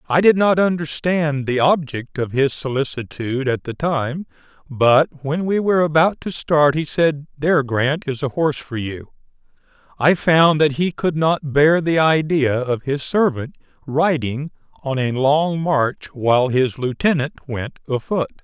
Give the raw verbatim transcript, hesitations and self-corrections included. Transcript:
I did not understand the object of his solicitude at the time, but when we were about to start, he said, "There, Grant, is a horse for you." I found that he could not bear the idea of his servant riding on a long march while his lieutenant went afoot.